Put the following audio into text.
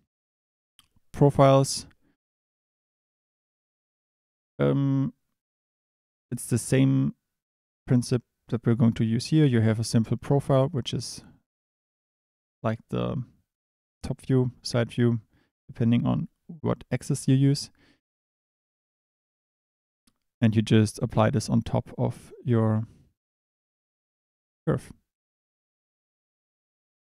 profiles. It's the same principle that we're going to use here. You have a simple profile, which is like the top view, side view, depending on what axis you use. And you just apply this on top of your curve.